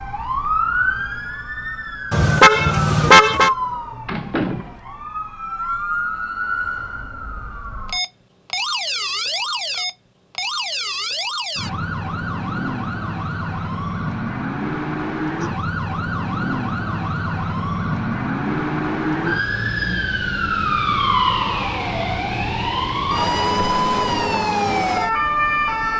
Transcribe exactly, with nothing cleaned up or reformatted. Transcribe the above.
(no speech)